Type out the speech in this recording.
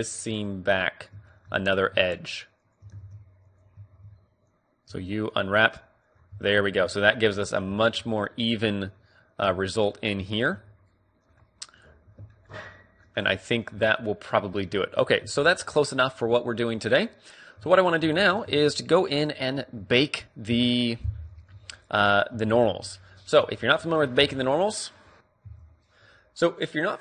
seam back another edge. So you unwrap. There we go. So that gives us a much more even result in here. And I think that will probably do it. Okay, so that's close enough for what we're doing today. So what I want to do now is to go in and bake the normals. So if you're not familiar with baking the normals,